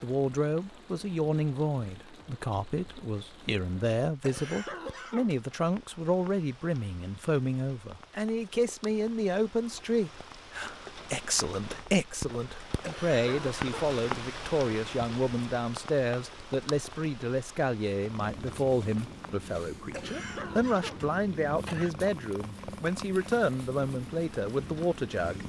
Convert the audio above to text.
The wardrobe was a yawning void. The carpet was here and there visible. Many of the trunks were already brimming and foaming over. And he kissed me in the open street. Excellent, excellent, I prayed as he followed the victorious young woman downstairs, that l'esprit de l'escalier might befall him, the fellow creature, then rushed blindly out to his bedroom, whence he returned a moment later with the water jug.